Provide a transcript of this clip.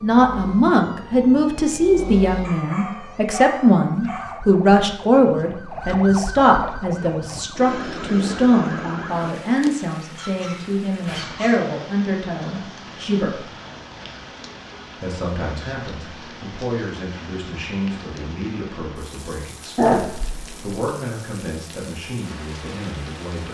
Not a monk had moved to seize the young man, except one, who rushed forward and was stopped as though struck to stone by Father Anselm, saying to him in a terrible undertone, "Schubert." As sometimes happens, employers introduce machines for the immediate purpose of breaking sweat. The workmen are convinced that machinery is the enemy of labor.